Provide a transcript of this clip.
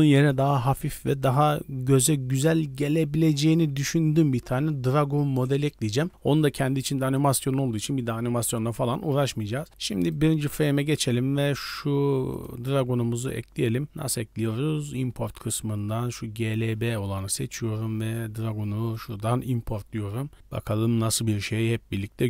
yerine daha hafif ve daha göze güzel gelebileceğini düşündüğüm bir tane Dragon model ekleyeceğim. Onu da kendi içinde animasyon olduğu için bir de animasyonla falan uğraşmayacağız. Şimdi birinci frame'e geçelim ve şu Dragon'umuzu ekleyelim. Nasıl ekliyoruz? Import kısmından şu GLB olanı seçiyorum ve Dragon'u şuradan import diyorum. Bakalım nasıl bir şey hep birlikte